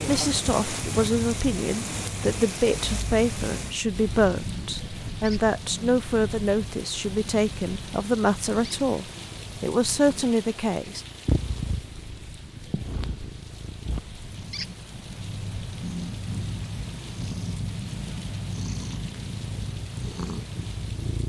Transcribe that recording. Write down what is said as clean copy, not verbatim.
Mrs. Toft was of opinion that the bit of paper should be burnt, and that no further notice should be taken of the matter at all. It was certainly the case.